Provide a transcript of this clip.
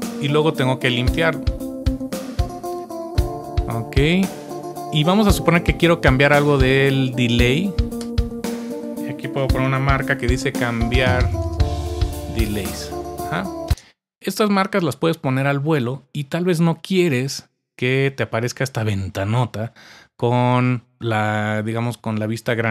y luego tengo que limpiarlo. Ok. Y vamos a suponer que quiero cambiar algo del delay. Y aquí puedo poner una marca que dice cambiar delays. Ajá. Estas marcas las puedes poner al vuelo y tal vez no quieres que te aparezca esta ventanota con la, digamos, con la vista grande.